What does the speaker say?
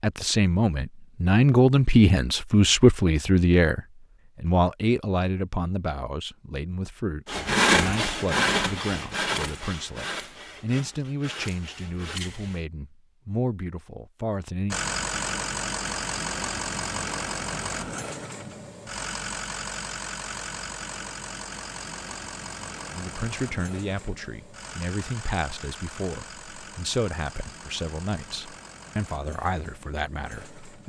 At the same moment, 9 golden peahens flew swiftly through the air, and while 8 alighted upon the boughs, laden with fruit, the 9th fluttered to the ground where the prince lay, and instantly was changed into a beautiful maiden, more beautiful far than any. And the prince returned to the apple tree, and everything passed as before, and so it happened for several nights. Grandfather either, for that matter.